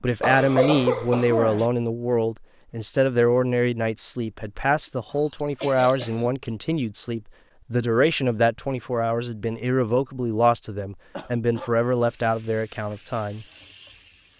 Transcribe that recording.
But if Adam and Eve, when they were alone in the world, instead of their ordinary night's sleep, had passed the whole 24 hours in one continued sleep, the duration of that 24 hours had been irrevocably lost to them and been forever left out of their account of time.